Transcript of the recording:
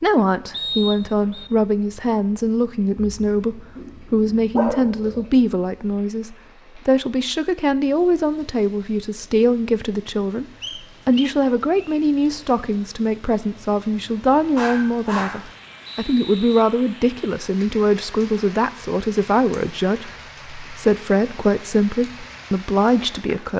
"Now what?" he went on, rubbing his hands and looking at Miss Noble, who was making tender little beaver like noises. "There shall be sugar candy always on the table for you to steal and give to the children, and you shall have a great many new stockings to make presents of, and you shall darn your own more than ever. I think it would be rather ridiculous in me to urge scruples of that sort as if I were a judge," said Fred quite simply, obliged to be a cur.